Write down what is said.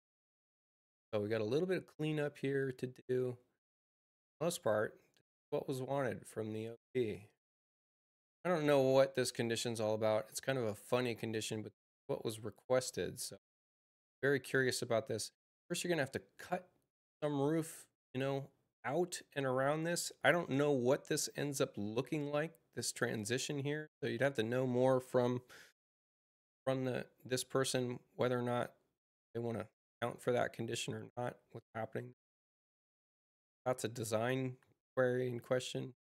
So we got a little bit of cleanup here to do. For the most part, what was wanted from the OP. I don't know what this condition's all about. It's kind of a funny condition, but what was requested. So very curious about this. First, you're gonna have to cut some roof, out and around this. I don't know what this ends up looking like, this transition here. So you'd have to know more from this person, whether or not they want to account for that condition or not, what's happening. That's a design query in question.